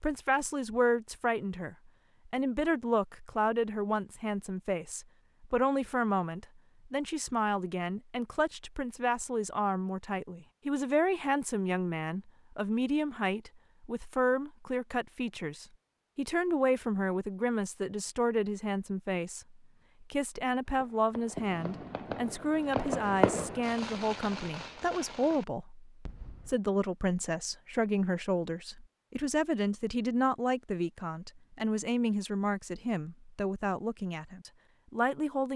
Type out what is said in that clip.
Prince Vasili's words frightened her. An embittered look clouded her once handsome face, but only for a moment. Then she smiled again and clutched Prince Vasili's arm more tightly. He was a very handsome young man, of medium height, with firm, clear-cut features. He turned away from her with a grimace that distorted his handsome face, kissed Anna Pavlovna's hand, and screwing up his eyes, scanned the whole company. "That was horrible," said the little princess, shrugging her shoulders. It was evident that he did not like the Vicomte, and was aiming his remarks at him, though without looking at him. Lightly holding